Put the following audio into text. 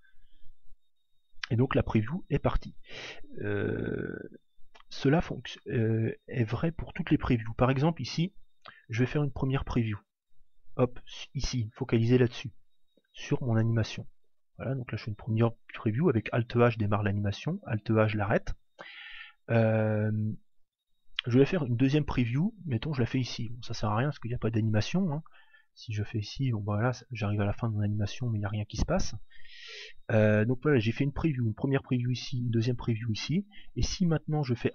Et donc la preview est partie. Cela est vrai pour toutes les previews. Par exemple ici, je vais faire une première preview. Hop, ici, focaliser là-dessus, sur mon animation. Voilà, donc là je fais une première preview avec Alt H démarre l'animation, Alt H l'arrête. Je vais faire une deuxième preview, mettons je la fais ici. Bon, ça sert à rien parce qu'il n'y a pas d'animation. Hein. Si je fais ici, bon voilà, j'arrive à la fin de mon animation mais il n'y a rien qui se passe. Donc voilà, j'ai fait une première preview ici, une deuxième preview ici. Et si maintenant je fais